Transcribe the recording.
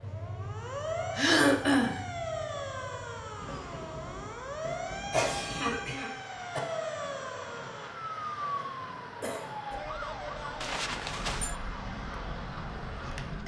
(no speech)